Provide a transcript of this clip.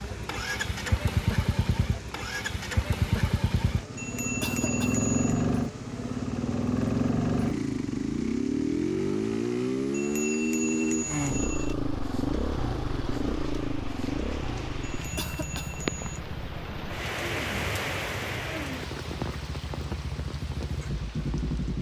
(no speech)